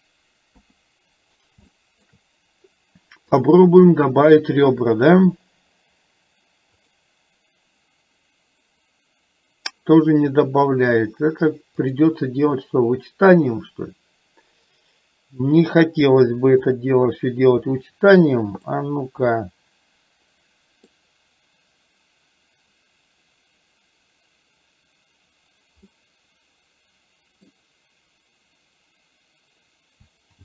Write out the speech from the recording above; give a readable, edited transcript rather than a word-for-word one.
Попробуем добавить ребра, да? Тоже не добавляется. Это придется делать что, вычитанием, что ли? Не хотелось бы это дело все делать вычитанием. А ну-ка.